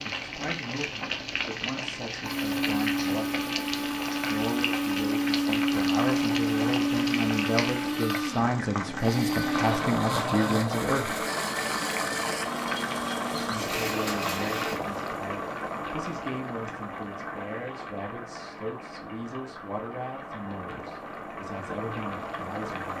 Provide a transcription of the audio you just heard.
I can move with 1 second from down to left. Hours into the world thinking and endeavored to give signs of his presence by casting out a few grains of earth. Pussy's game list includes bears, rabbits, stoats, weasels, water rats, and moles. Besides everything that flies around.